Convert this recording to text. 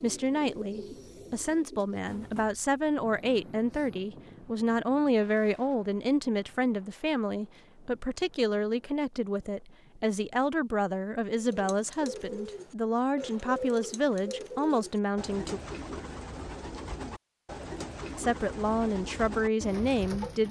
Mr. Knightley, a sensible man, about 7 or 8 and 30, was not only a very old and intimate friend of the family, but particularly connected with it, as the elder brother of Isabella's husband. The large and populous village, almost amounting to separate lawn and shrubberies and name, did